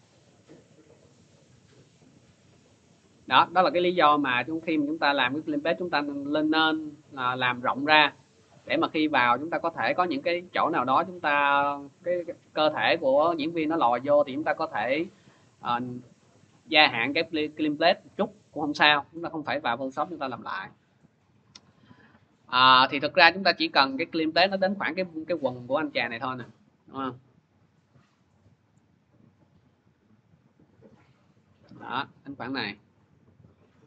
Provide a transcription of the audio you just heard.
Đó là cái lý do mà khi mà chúng ta làm cái landing page, chúng ta nên làm rộng ra để mà khi vào chúng ta có thể có những cái chỗ nào đó chúng ta cái cơ thể của diễn viên nó lòi vô thì chúng ta có thể gia hạn cái template một chút cũng không sao, chúng ta không phải vào Photoshop chúng ta làm lại. Thì thực ra chúng ta chỉ cần cái template nó đến khoảng cái quần của anh chàng này thôi nè, đúng không? Đó, đến khoảng này.